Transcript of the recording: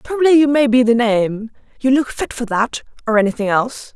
Probably you may be the name. You look fit for that, or anything else.